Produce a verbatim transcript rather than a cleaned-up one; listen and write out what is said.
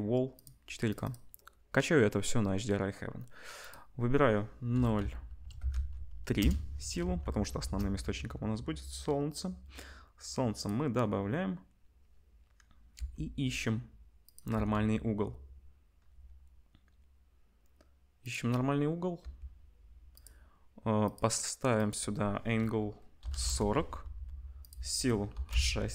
Wall четыре ка. Качаю это все на эйч ди ар ай Heaven. Выбираю ноль целых три силу, потому что основным источником у нас будет солнце. Солнце мы добавляем и ищем нормальный угол. Ищем нормальный угол. Поставим сюда angle сорок, силу шесть.